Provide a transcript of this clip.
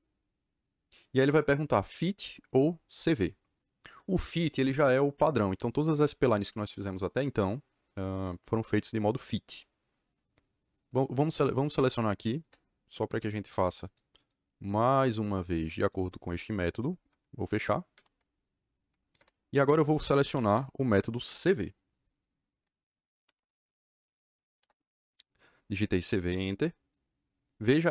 E aí ele vai perguntar fit ou CV. O fit ele já é o padrão, então todas as splines que nós fizemos até então foram feitas de modo fit. Vamos selecionar aqui, só para que a gente faça mais uma vez de acordo com este método. Vou fechar. E agora eu vou selecionar o método CV. Digitei CV, Enter. Veja